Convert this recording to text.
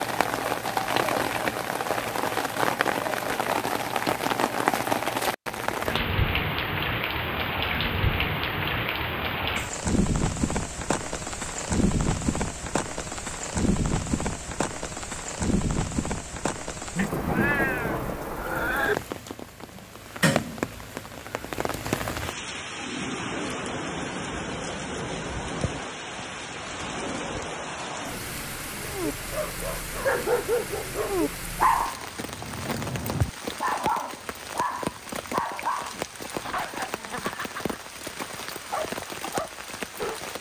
(no speech)